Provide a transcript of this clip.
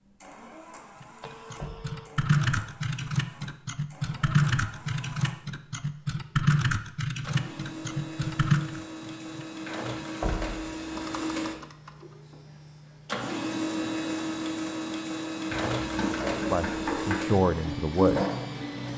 but secured into the wood.